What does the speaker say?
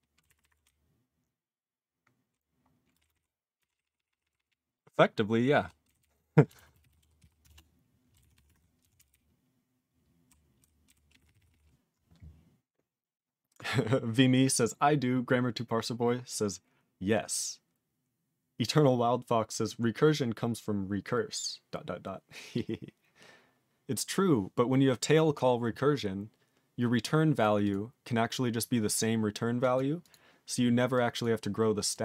Effectively, yeah. Vme says, I do. Grammar to Parser Boy says, yes. Eternal Wild Fox says, recursion comes from recurse, ... It's true, but when you have tail call recursion, your return value can actually just be the same return value, so you never actually have to grow the stack.